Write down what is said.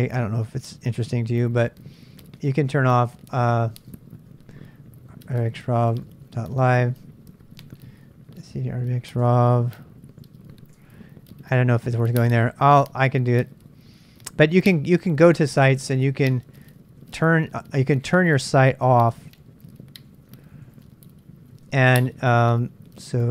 I don't know if it's interesting to you, but you can turn off rxrob.live. See rxrob. I don't know if it's worth going there. I can do it, but you can go to sites and you can turn your site off, and so